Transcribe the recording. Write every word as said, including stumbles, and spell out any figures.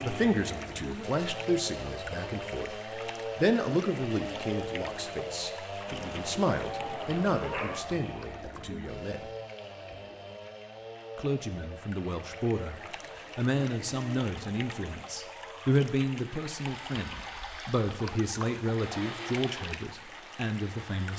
The fingers of the two flashed their signals back and forth. Then a look of relief came into Locke's face. He even smiled and nodded understandingly at the two young men. Clergyman from the Welsh border, a man of some note and influence, who had been the personal friend both of his late relative George Herbert and of the famous